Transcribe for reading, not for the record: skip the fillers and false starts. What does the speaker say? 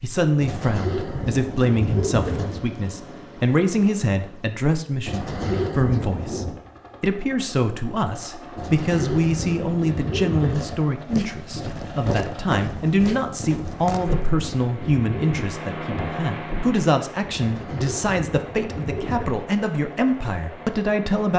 He suddenly frowned, as if blaming himself for his weakness, and raising his head, addressed Mission in a firm voice. It appears so to us, because we see only the general historic interest of that time, and do not see all the personal human interest that people had. Kutuzov's action decides the fate of the capital and of your empire. What did I tell about